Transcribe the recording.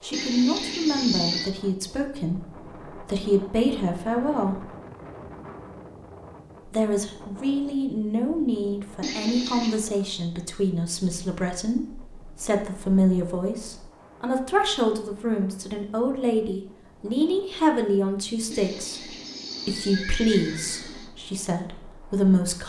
She could not remember that he had spoken, that he had bade her farewell. There is really no need for any conversation between us, Miss Le Breton, said the familiar voice. On the threshold of the room stood an old lady, leaning heavily on 2 sticks. If you please, she said, with a most